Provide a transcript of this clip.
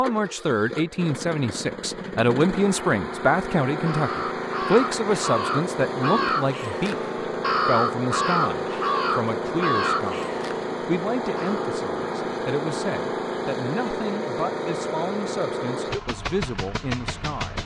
On March 3, 1876, at Olympian Springs, Bath County, Kentucky, flakes of a substance that looked like beef fell from the sky, from a clear sky. We'd like to emphasize that it was said that nothing but this falling substance was visible in the sky.